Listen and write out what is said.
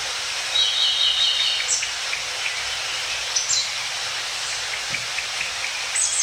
(no speech)